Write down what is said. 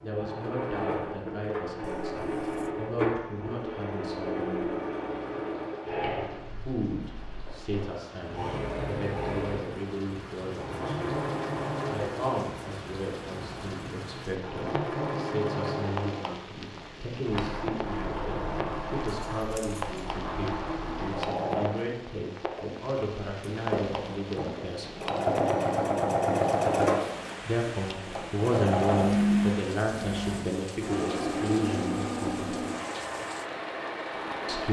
There was no doubt that Wright was innocent, although he could not have his own food set aside for vectors legally I found as well as the expected set aside taking his feet it was probably it's a great thing for all the paraphernalia of legal affairs. Therefore, it wasn't wrong that the latter should benefit the exclusion